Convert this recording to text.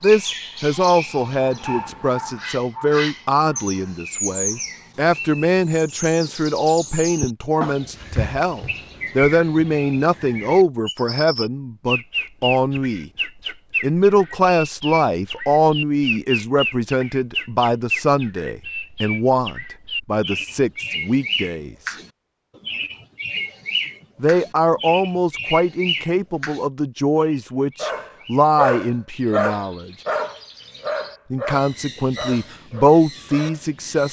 This has also had to express itself very oddly in this way. After man had transferred all pain and torments to hell, there then remained nothing over for heaven but ennui. In middle-class life, ennui is represented by the Sunday, and want by the 6 weekdays. They are almost quite incapable of the joys which lie in pure knowledge, and consequently both these excessive